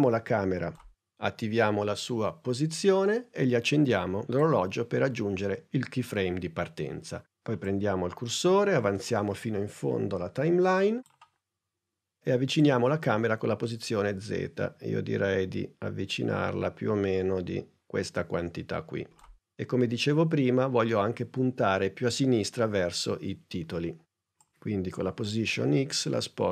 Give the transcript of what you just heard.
la camera, attiviamo la sua posizione e gli accendiamo l'orologio per aggiungere il keyframe di partenza. Poi prendiamo il cursore, avanziamo fino in fondo la timeline e avviciniamo la camera con la posizione Z. Io direi di avvicinarla più o meno di questa quantità qui. E come dicevo prima, voglio anche puntare più a sinistra verso i titoli. Quindi con la position X la sposto